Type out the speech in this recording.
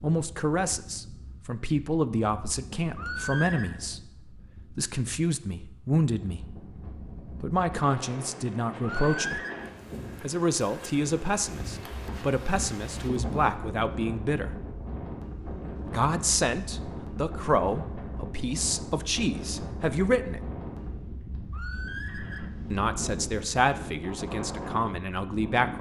almost caresses, from people of the opposite camp, from enemies. This confused me, wounded me. But my conscience did not reproach me. As a result, he is a pessimist, but a pessimist who is black without being bitter. God sent the crow a piece of cheese. Have you written it? Not sets their sad figures against a common and ugly background.